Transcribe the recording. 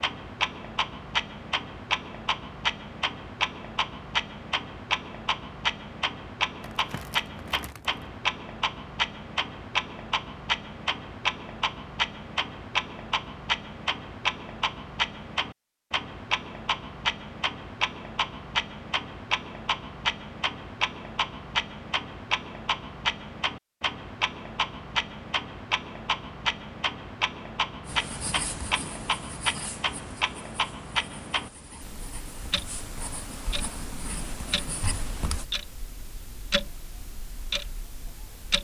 (no speech)